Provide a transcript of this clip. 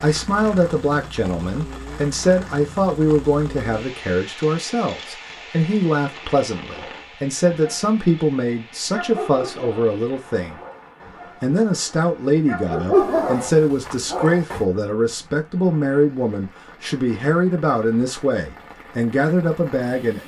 I smiled at the black gentleman and said I thought we were going to have the carriage to ourselves, and he laughed pleasantly and said that some people made such a fuss over a little thing. And then a stout lady got up and said it was disgraceful that a respectable married woman should be harried about in this way, and gathered up a bag and